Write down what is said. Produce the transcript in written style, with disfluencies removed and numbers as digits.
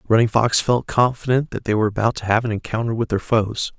Running Fox felt confident that they were about to have an encounter with their foes.